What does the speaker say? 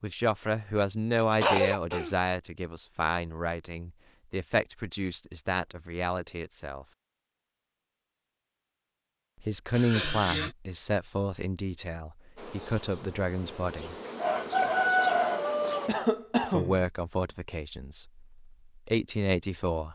With Joffre, who has no idea or desire to give us fine writing, the effect produced is that of reality itself. His cunning plan is set forth in detail. He cut up the dragon's body for work on fortifications. 1884.